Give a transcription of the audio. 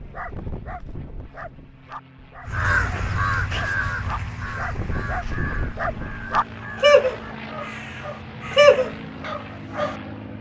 (no speech)